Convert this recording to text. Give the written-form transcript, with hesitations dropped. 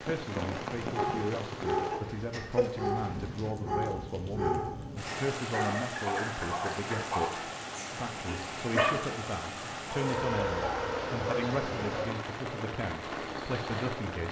First of all, fatal curiosity that is ever prompting man to draw the veil from woman, and curses on a natural impulse that begets it. Backwards, so he shut at the back, turned it on end, and having rested it against the foot of the couch, placed the dressing case